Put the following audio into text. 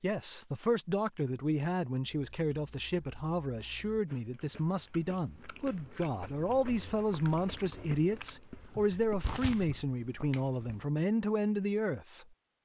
Yes, the first doctor that we had when she was carried off the ship at Havre assured me that this must be done. Good God, are all these fellows monstrous idiots? Or is there a freemasonry between all of them from end to end of the earth?